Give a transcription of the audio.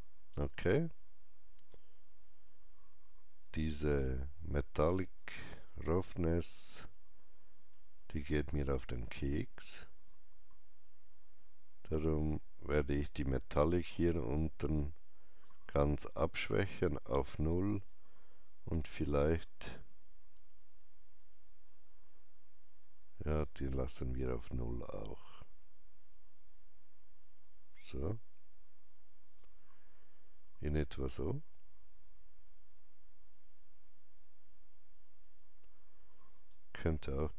Okay. Diese Metallic Roughness, die geht mir auf den Keks. Darum werde ich die Metallic hier unten ganz abschwächen auf 0 und vielleicht, ja, die lassen wir auf 0 auch. So. In etwa so. Könnte auch